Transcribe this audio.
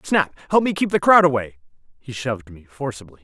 Snap, help me keep the crowd away. He shoved me forcibly.